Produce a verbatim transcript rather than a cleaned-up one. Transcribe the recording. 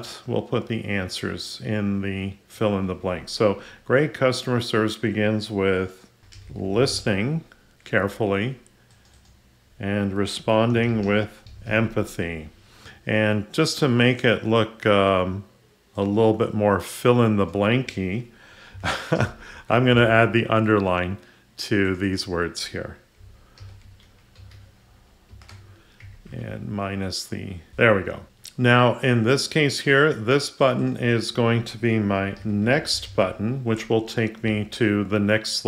we'll put the answers in the fill in the blank. So great customer service begins with listening carefully and responding with empathy. And just to make it look um, a little bit more fill in the blanky, I'm going to add the underline to these words here. And minus the, there we go. Now in this case here, this button is going to be my next button, which will take me to the next slide.